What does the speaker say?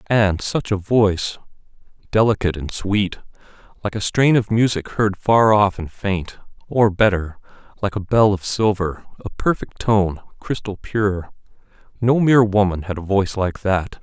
And such a voice, delicate and sweet, like a strain of music heard far off and faint, or better, like a bell of silver, a perfect tone, crystal pure. No mere woman had a voice like that.